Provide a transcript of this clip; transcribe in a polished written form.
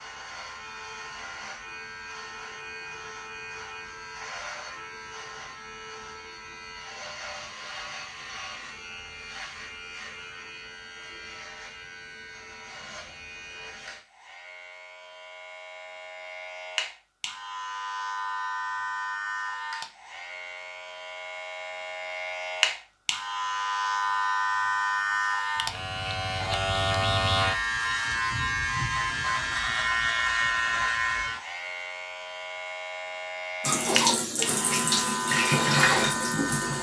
(no speech)